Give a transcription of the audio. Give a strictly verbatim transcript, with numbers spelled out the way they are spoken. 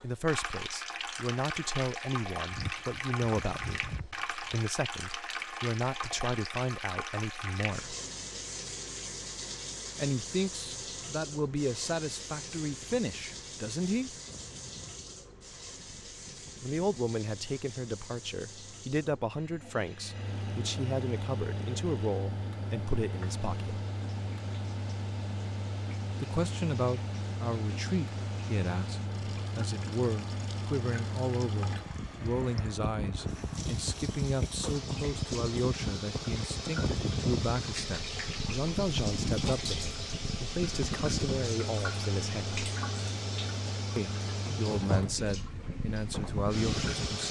In the first place, you are not to tell anyone what you know about me. In the second, you are not to try to find out anything more. And he thinks that will be a satisfactory finish, doesn't he? When the old woman had taken her departure, he did up a hundred francs, which he had in a cupboard, into a roll and put it in his pocket. The question about our retreat, he had asked, as it were, quivering all over, rolling his eyes, and skipping up so close to Alyosha that he instinctively drew back a step. Jean Valjean stepped up to him and placed his customary alms in his hand. Hey, the old man said, in answer to Alyosha's